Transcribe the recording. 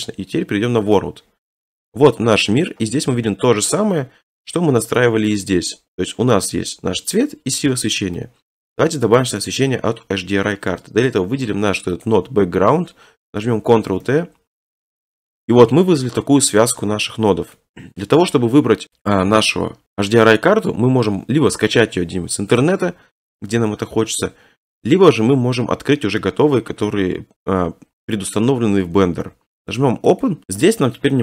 И теперь перейдем на World. Вот наш мир, и здесь мы видим то же самое, что мы настраивали и здесь. То есть у нас есть наш цвет и сила освещения. Давайте добавим сюда освещение от HDRI карты. Для этого выделим наш этот нод Background, нажмем Ctrl-T. И вот мы вызвали такую связку наших нодов. Для того, чтобы выбрать нашу HDRI карту, мы можем либо скачать ее где-нибудь с интернета, где нам это хочется, либо же мы можем открыть уже готовые, которые предустановлены в Blender. Нажмем Open. Здесь нам теперь